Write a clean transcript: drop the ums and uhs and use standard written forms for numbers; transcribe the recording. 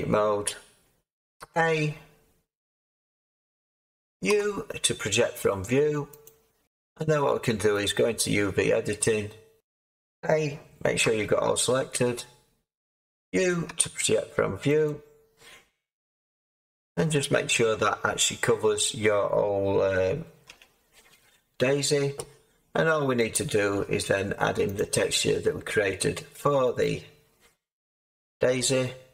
mode A, U to project from view, and then what we can do is go into UV editing, A, make sure you've got all selected, U to project from view, and just make sure that actually covers your whole daisy. And all we need to do is then add in the texture that we created for the daisy.